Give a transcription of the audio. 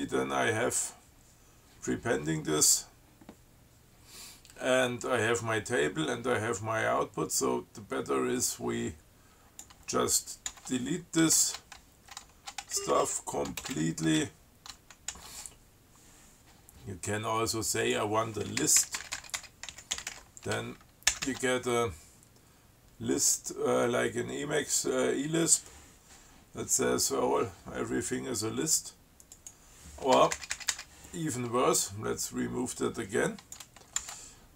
Then I have prepending this, and I have my table and I have my output. So the better is we just delete this stuff completely. You can also say I want a list, then you get a list like an Emacs eLisp that says everything is a list. Or even worse, let's remove that again.